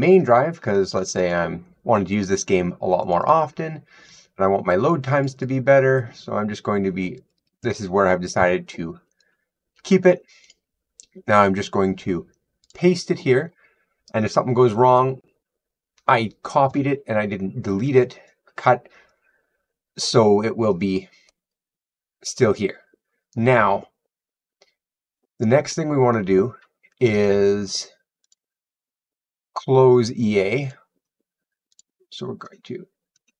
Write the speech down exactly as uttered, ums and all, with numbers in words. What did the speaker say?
main drive, because let's say I'm wanting to use this game a lot more often, and I want my load times to be better. So I'm just going to be, this is where I've decided to keep it. Now I'm just going to paste it here, and if something goes wrong, I copied it and I didn't delete it, cut, so it will be still here. Now, the next thing we want to do is close E A. So we're going to